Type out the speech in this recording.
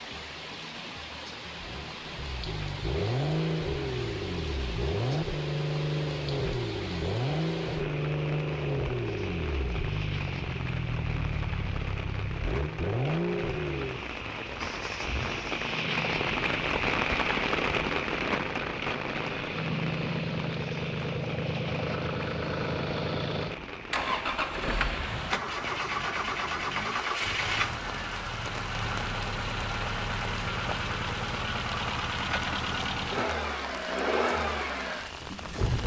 (no speech)